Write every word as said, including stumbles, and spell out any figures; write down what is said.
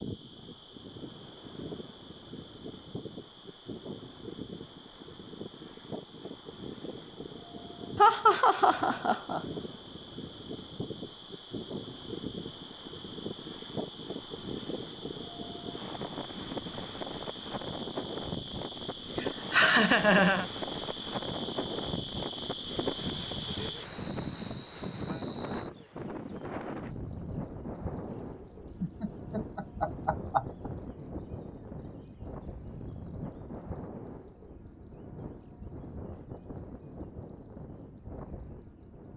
(no speech)